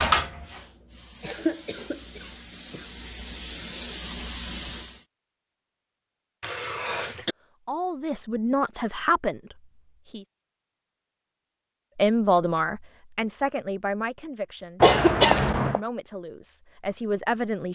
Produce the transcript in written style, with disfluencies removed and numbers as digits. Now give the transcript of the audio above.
All this would not have happened, he Voldemar, and secondly, by my conviction, a moment to lose, as he was evidently